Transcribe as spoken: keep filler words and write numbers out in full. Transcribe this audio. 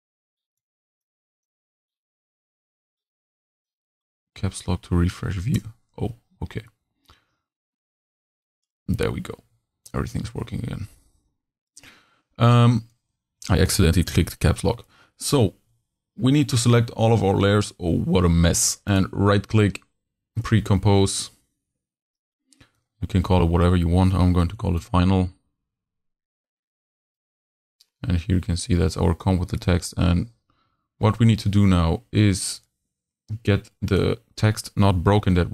Caps lock to refresh view. Oh, okay. There we go. Everything's working again. Um, I accidentally clicked caps lock. So we need to select all of our layers. Oh, what a mess. And right click, pre-compose. You can call it whatever you want. I'm going to call it final. And here you can see that's our comp with the text. And what we need to do now is get the text not broken that